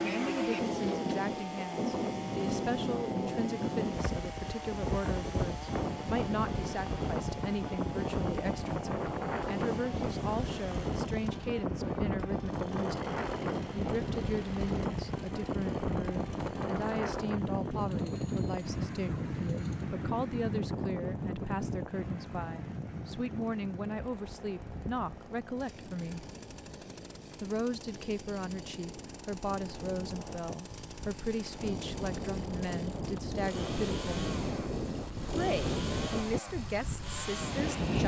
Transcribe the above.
Andy Dickinson's exacting hands, the especial intrinsic fitness of a particular order of words, might not be sacrificed to anything virtually extrinsic, and reversals all show the strange cadence of inner rhythmical music. You drifted your dominions, a different word, and I esteemed all poverty for life's exterior good, but called the others clear, and passed their curtains by. Sweet morning, when I oversleep, knock, recollect for me. The rose did caper on her cheek, her bodice rose and fell, her pretty speech, like drunken men, did stagger pitiful. Pray, be Mr. Guest's sister's